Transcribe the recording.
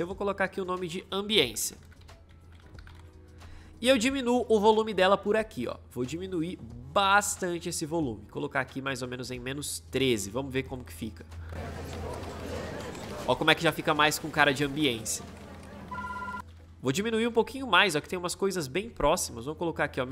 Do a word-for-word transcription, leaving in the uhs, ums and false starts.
Eu vou colocar aqui o nome de ambiência. E eu diminuo o volume dela por aqui, ó. Vou diminuir bastante esse volume. Vou colocar aqui mais ou menos em menos treze. Vamos ver como que fica. Ó como é que já fica mais com cara de ambiência. Vou diminuir um pouquinho mais, ó, que tem umas coisas bem próximas. Vamos colocar aqui, ó,